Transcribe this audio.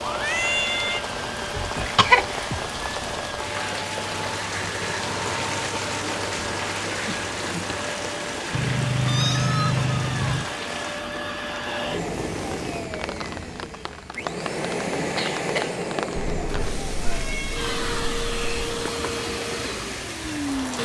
(no speech)